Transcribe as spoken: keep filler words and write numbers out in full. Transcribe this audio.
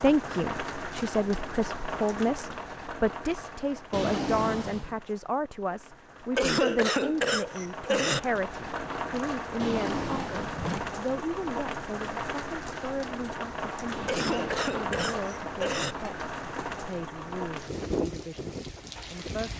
"Thank you," she said with crisp coldness, "but distasteful as darns and patches are to us, we prefer them infinitely to charity. Grief in the end conquers, though even yet there is a certain spur-of-the-moment apprehension of what sort of a world the face expects." Kate really hated visions. In the first